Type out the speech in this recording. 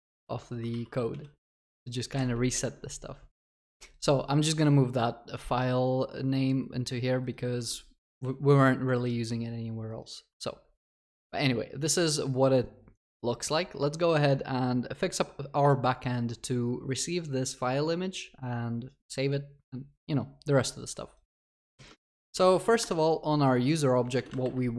of the code to just kind of reset this stuff. So I'm just gonna move that file name into here because we weren't really using it anywhere else. So anyway, this is what it looks like. Let's go ahead and fix up our backend to receive this file image and save it, and you know, the rest of the stuff. So first of all, on our user object, what we